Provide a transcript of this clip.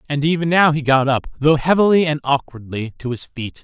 And even now he got up, though heavily and awkwardly, to his feet.